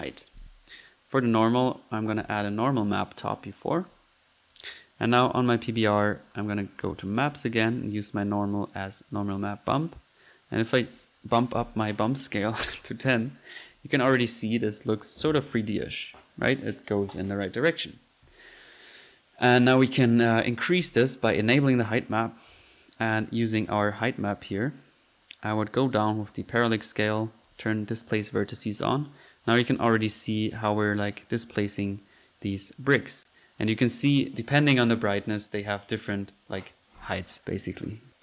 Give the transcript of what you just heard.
height. For the normal, I'm going to add a normal map top before. And now on my PBR, I'm going to go to maps again and use my normal as normal map bump. And if I bump up my bump scale to 10, you can already see this looks sort of 3D-ish, right? It goes in the right direction. And now we can increase this by enabling the height map and using our height map here. I would go down with the parallax scale, turn displace vertices on. Now you can already see how we're like displacing these bricks. And you can see, depending on the brightness, they have different like heights basically.